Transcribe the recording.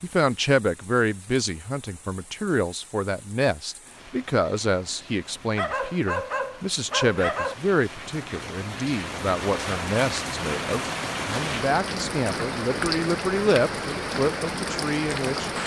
He found Chebek very busy hunting for materials for that nest because, as he explained to Peter, Mrs. Chebek is very particular indeed about what her nest is made of. And back he scampered, lipperty-lipperty-lip, to the foot of the tree in which